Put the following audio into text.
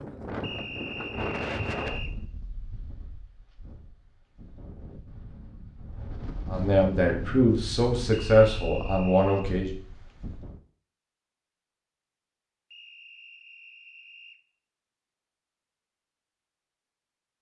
on them that proved so successful on one occasion.